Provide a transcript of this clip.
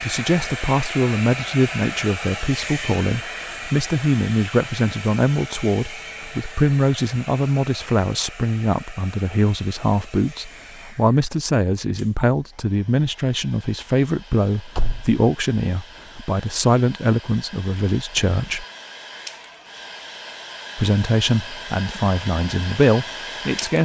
To suggest the pastoral and meditative nature of their peaceful calling, Mr. Heenan is represented on emerald sward, with primroses and other modest flowers springing up under the heels of his half-boots, while Mr. Sayers is impelled to the administration of his favourite blow, the auctioneer, by the silent eloquence of a village church. Presentation and 5 lines in the bill, it scarcely